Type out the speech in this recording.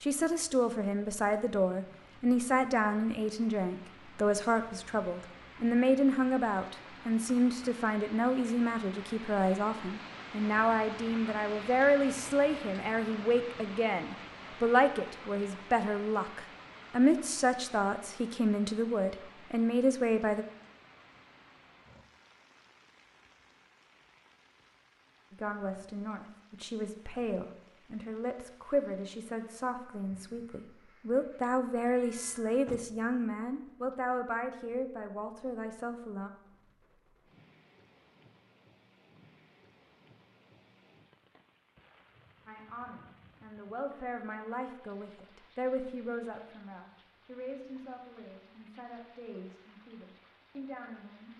She set a stool for him beside the door, and he sat down and ate and drank, though his heart was troubled. And the maiden hung about, and seemed to find it no easy matter to keep her eyes off him. And now I deem that I will verily slay him ere he wake again. Belike it were his better luck. Amidst such thoughts he came into the wood, and made his way by the gone west and north. But she was pale, and her lips quivered as she said softly and sweetly, Wilt thou verily slay this young man? Wilt thou abide here by Walter thyself alone? My honor and the welfare of my life go with it. Therewith he rose up from Ralph. He raised himself a little, and sat up dazed and feeble. Looking down on him,